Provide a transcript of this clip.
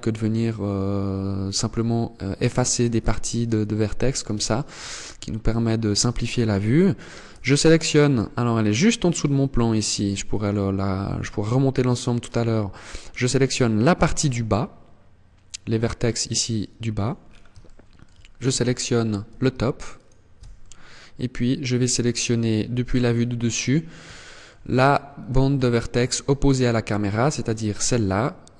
que de venir simplement effacer des parties de vertex comme ça, qui nous permet de simplifier la vue. Je sélectionne, alors elle est juste en dessous de mon plan ici, je pourrais remonter l'ensemble tout à l'heure. Je sélectionne la partie du bas, les vertex ici du bas. Je sélectionne le top. Et puis je vais sélectionner depuis la vue de dessus la bande de vertex opposée à la caméra, c'est-à-dire celle-là,